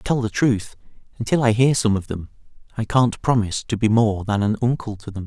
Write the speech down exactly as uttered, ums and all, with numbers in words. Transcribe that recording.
Tell the truth, until I hear some of them, I can't promise to be more than an uncle to them.